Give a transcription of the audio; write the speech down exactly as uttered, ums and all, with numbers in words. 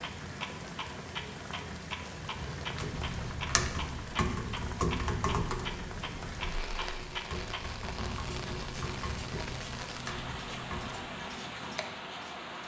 (no speech)